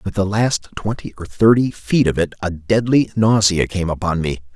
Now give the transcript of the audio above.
With the last 20 or 30 feet of it, a deadly nausea came upon me.